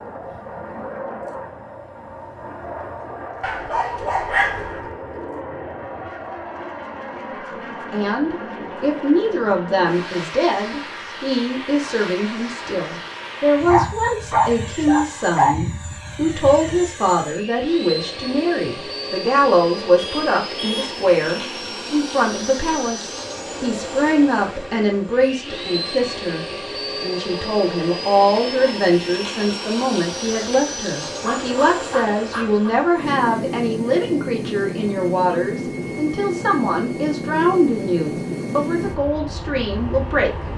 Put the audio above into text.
And if neither of them is dead, he is serving him still. There was once a king's son who told his father that he wished to marry. The gallows was put up in the square in front of the palace. He sprang up and embraced and kissed her, and she told him all her adventures since the moment he had left her. Lucky Luck says you will never have any living creature in your waters until someone is drowned in you, or the gold stream will break